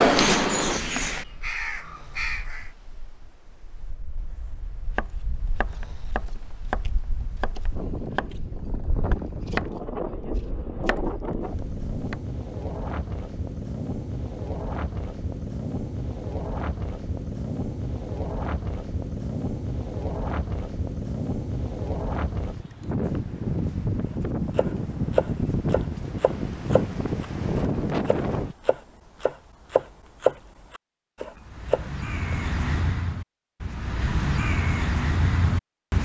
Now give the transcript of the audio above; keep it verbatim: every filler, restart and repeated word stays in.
(no speech)